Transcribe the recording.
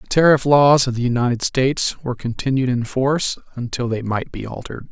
Tariff laws of the United States were continued in force until they might be altered.